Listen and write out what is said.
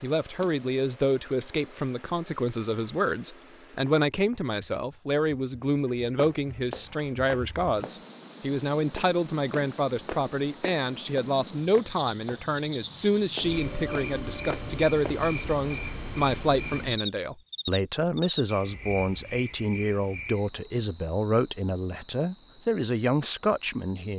He left hurriedly as though to escape from the consequences of his words, and when I came to myself, Larry was gloomily invoking his strange Irish gods. He was now entitled to my grandfather's property, and she had lost no time in returning as soon as she and Pickering had discussed together at the Armstrongs my flight from Annandale. Later, Mrs. Osborne's 18-year-old daughter Isabel wrote in a letter, "There is a young Scotchman here